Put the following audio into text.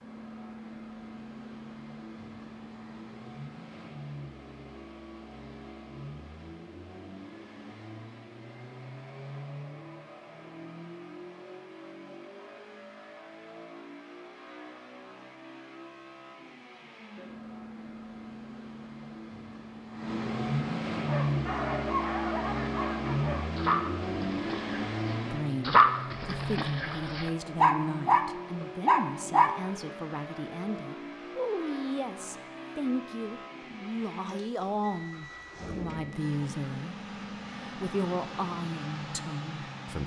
That night, and then Sam answered for Raggedy Andy. "Oh, yes, thank you." "Lie on," cried the Weaselly, "with your iron tongue."